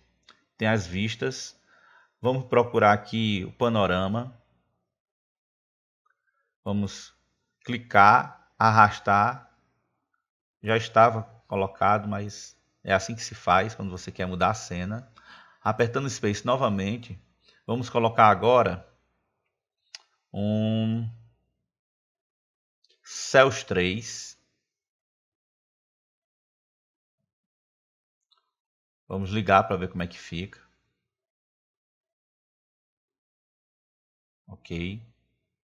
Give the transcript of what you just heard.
Tem as vistas. Vamos procurar aqui o panorama. Vamos clicar, arrastar. Já estava colocado, mas é assim que se faz quando você quer mudar a cena. Apertando Space novamente, vamos colocar agora um Céus 3. Vamos ligar para ver como é que fica. Ok.